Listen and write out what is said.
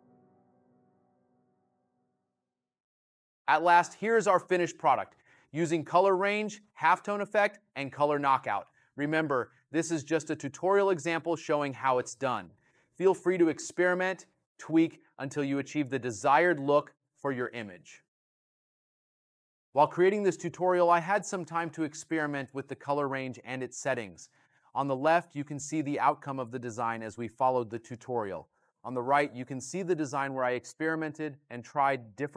At last, here's our finished product. Using color range, halftone effect, and color knockout. Remember, this is just a tutorial example showing how it's done. Feel free to experiment, tweak, until you achieve the desired look for your image. While creating this tutorial, I had some time to experiment with the color range and its settings. On the left, you can see the outcome of the design as we followed the tutorial. On the right, you can see the design where I experimented and tried different